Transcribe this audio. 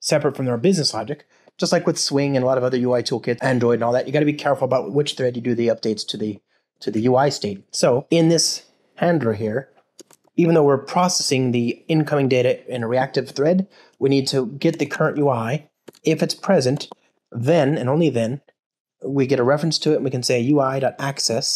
separate from their business logic. Just like with Swing and a lot of other UI toolkits, Android and all that, you got to be careful about which thread you do the updates to the UI state. So in this handler here, even though we're processing the incoming data in a reactive thread, we need to get the current UI. If it's present, then and only then we get a reference to it, and we can say UI.access